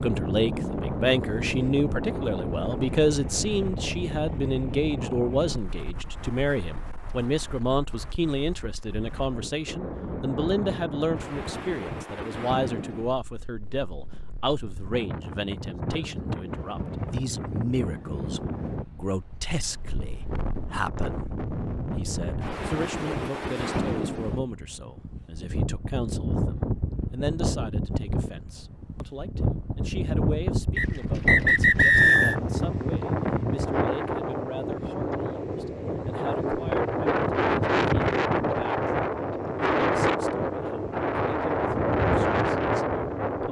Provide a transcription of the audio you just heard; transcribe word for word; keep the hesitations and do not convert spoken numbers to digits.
Gunter Lake, the big banker, she knew particularly well because it seemed she had been engaged or was engaged to marry him. When Miss Grammont was keenly interested in a conversation, then Belinda had learned from experience that it was wiser to go off with her devil out of the range of any temptation to interrupt. "These miracles grotesquely happen," he said. Sir Richmond looked at his toes for a moment or so, as if he took counsel with them, and then decided to take offense. But liked him, and she had a way of speaking about him that suggested that in some way Mister Lake had been rather hardly used, and had acquired many times the back. The story, however, connected with her